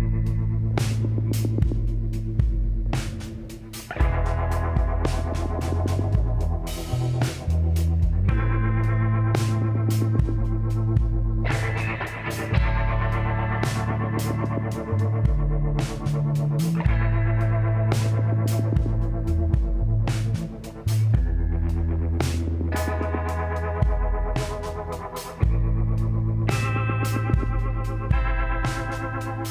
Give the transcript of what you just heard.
(no speech)